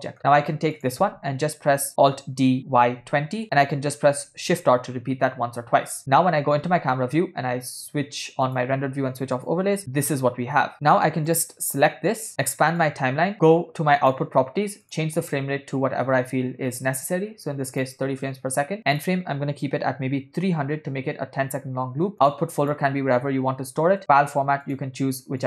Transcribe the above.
Now I can take this one and just press Alt-D-Y-20, and I can just press Shift-R to repeat that once or twice. Now when I go into my camera view and I switch on my rendered view and switch off overlays, this is what we have. Now I can just select this, expand my timeline, go to my output properties, change the frame rate to whatever I feel is necessary. So in this case, 30 frames per second. End frame, I'm going to keep it at maybe 300 to make it a 10-second long loop. Output folder can be wherever you want to store it. File format, you can choose whichever